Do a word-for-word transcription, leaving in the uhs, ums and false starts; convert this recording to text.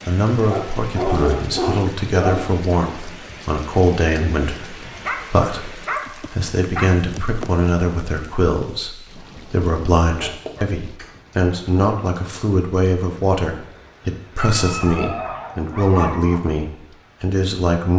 A number of porcupines huddled together for warmth on a cold day in winter. But, as they began to prick one another with their quills, they were obliged heavy, and not like a fluid wave of water. It presseth me, and will not leave me, and is like